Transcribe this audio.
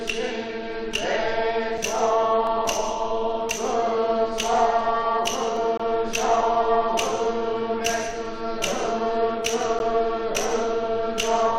(no speech)